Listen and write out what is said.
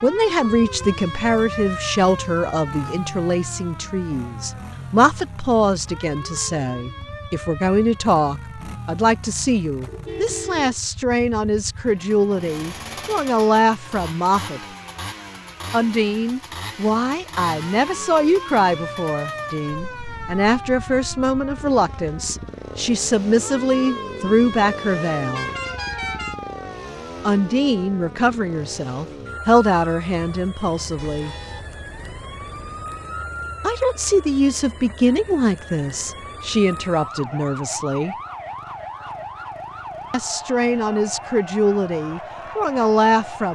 When they had reached the comparative shelter of the interlacing trees, Moffat paused again to say, "If we're going to talk, I'd like to see you." This last strain on his credulity wrung a laugh from Moffat. "Undine? Why, I never saw you cry before, Dean." And after a first moment of reluctance, she submissively threw back her veil. Undine, recovering herself, held out her hand impulsively. "I don't see the use of beginning like this," she interrupted nervously. A strain on his credulity wrung a laugh from